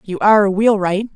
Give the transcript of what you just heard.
You are a wheelwright.